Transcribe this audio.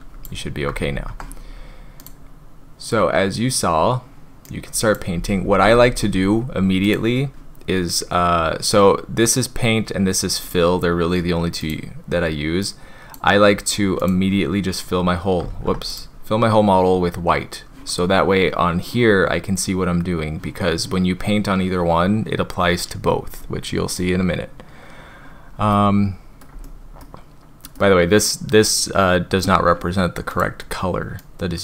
You should be okay now. So as you saw, you can start painting. What I like to do immediately is, so this is paint and this is fill. They're really the only two that I use. I like to immediately just fill my whole model with white. So that way on here I can see what I'm doing, because when you paint on either one, it applies to both, which you'll see in a minute. By the way, this does not represent the correct color that is